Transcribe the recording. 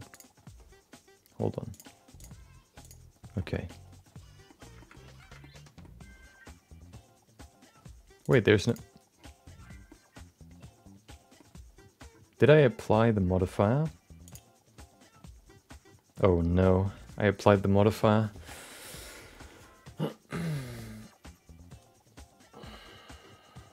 Hold on. Okay. Wait, there's no... Did I apply the modifier? Oh no, I applied the modifier.